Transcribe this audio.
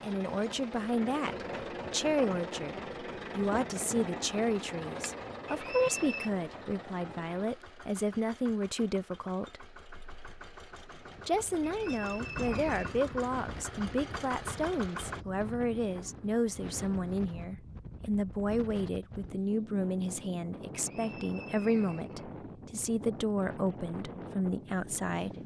and an orchard behind that. Cherry orchard. You ought to see the cherry trees. Of course we could, replied Violet, as if nothing were too difficult. Jess and I know where there are big logs and big flat stones. Whoever it is knows there's someone in here. And the boy waited with the new broom in his hand, expecting every moment to see the door opened from the outside.